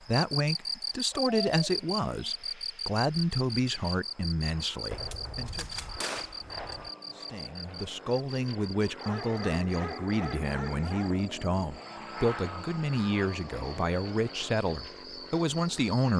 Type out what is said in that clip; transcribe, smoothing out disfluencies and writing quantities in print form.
That wink, distorted as it was, gladdened Toby's heart immensely, and took the scolding with which Uncle Daniel greeted him when he reached home, built a good many years ago by a rich settler, who was once the owner